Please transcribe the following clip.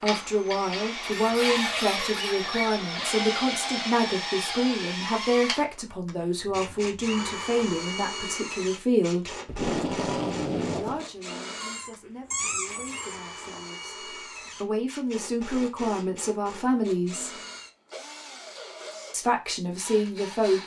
After a while, the worrying threat of the requirements and the constant nag of the schooling have their effect upon those who are foredoomed to failure in that particular field. Largely, it takes us inevitably away from ourselves, away from the super requirements of our families. The satisfaction of seeing the folk